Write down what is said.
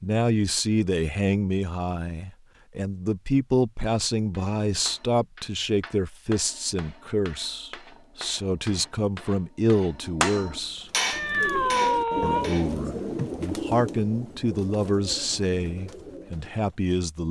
Now you see they hang me high, and the people passing by stop to shake their fists and curse. So 'tis come from ill to worse. Moreover, hearken to the lovers say, and happy is the